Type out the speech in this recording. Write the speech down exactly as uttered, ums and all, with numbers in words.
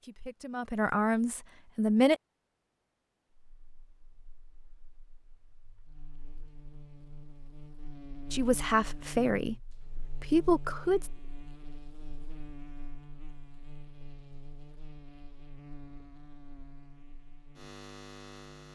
She picked him up in her arms, and the minute she was half fairy, people could